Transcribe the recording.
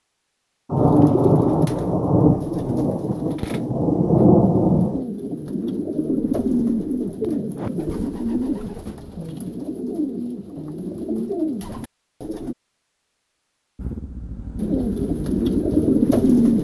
(no speech)